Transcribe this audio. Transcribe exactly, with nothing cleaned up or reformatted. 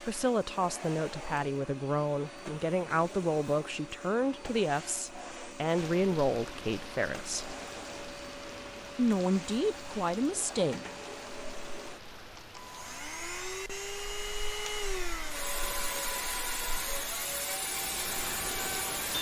Priscilla tossed the note to Patty with a groan, and getting out the rollbook, she turned to the F's and re-enrolled Kate Ferris. No, indeed, quite a mistake.